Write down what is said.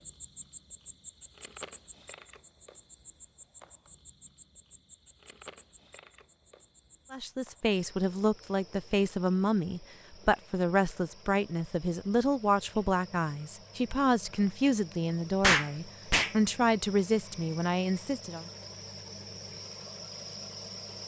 His fleshless face would have looked like the face of a mummy but for the restless brightness of his little watchful black eyes. She paused confusedly in the doorway and tried to resist me when I insisted on